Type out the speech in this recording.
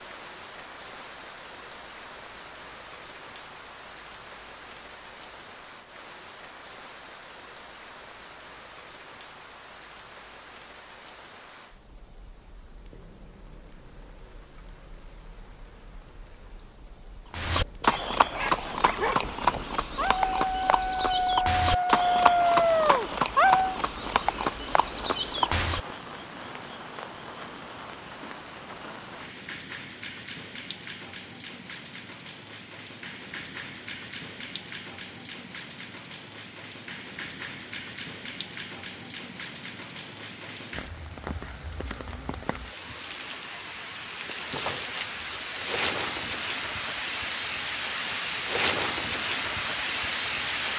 (no speech)